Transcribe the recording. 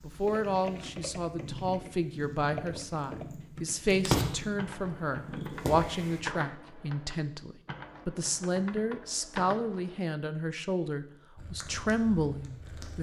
Before it all, she saw the tall figure by her side, his face turned from her, watching the track intently. But the slender, scholarly hand on her shoulder was trembling